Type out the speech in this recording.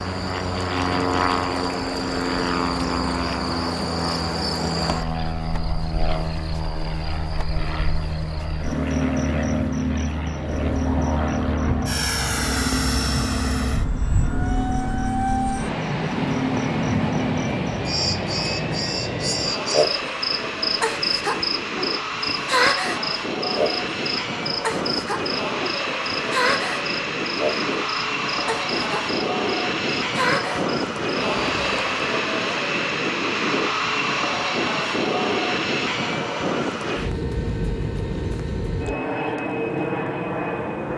(no speech)